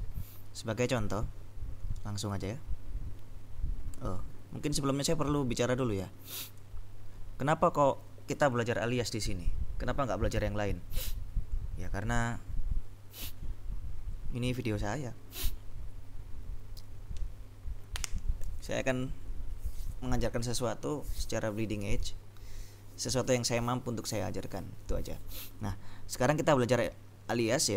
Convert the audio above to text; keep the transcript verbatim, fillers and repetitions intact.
Sebagai contoh, langsung aja ya. Oh, mungkin sebelumnya saya perlu bicara dulu ya. Kenapa kok kita belajar alias di sini? Kenapa nggak belajar yang lain? Ya karena ini video saya. Saya akan mengajarkan sesuatu secara bleeding edge, sesuatu yang saya mampu untuk saya ajarkan, itu aja. Nah, sekarang kita belajar alias ya.